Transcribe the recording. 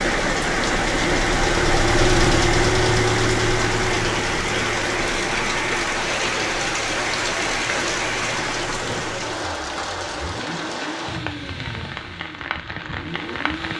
(no speech)